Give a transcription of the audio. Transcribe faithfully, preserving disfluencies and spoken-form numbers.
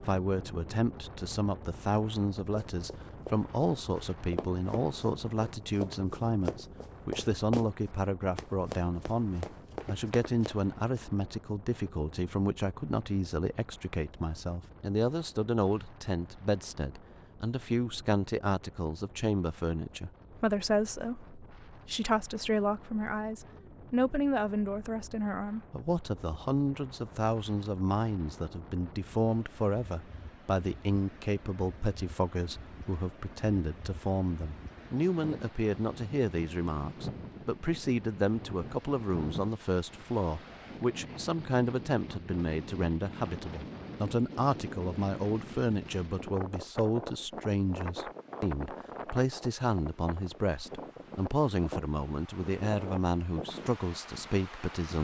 if I were to attempt to sum up the thousands of letters from all sorts of people in all sorts of latitudes and climates which this unlucky paragraph brought down upon me, I should get into an arithmetical difficulty from which I could not easily extricate myself. In the other stood an old tent bedstead, and a few scanty articles of chamber furniture. Mother says so. She tossed a stray lock from her eyes, and opening the oven door thrust in her arm. But what of the hundreds of thousands of minds that have been deformed forever by the incapable pettifoggers who have pretended to form them? Newman appeared not to hear these remarks, but preceded them to a couple of rooms on the first floor, which some kind of attempt had been made to render habitable. Not an article of my old furniture but will be sold to strangers. He placed his hand upon his breast, and pausing for a moment with the air of a man who struggles to speak but is